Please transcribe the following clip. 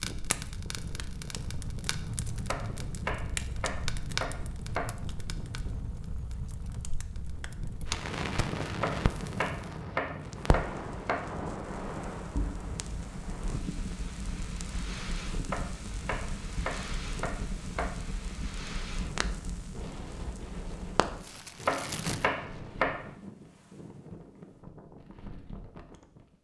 (no speech)